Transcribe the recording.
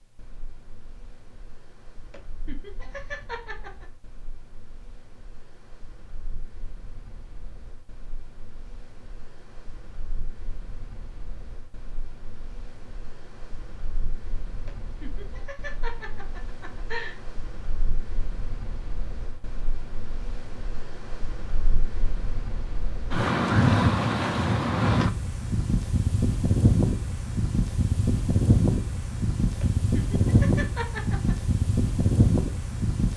(no speech)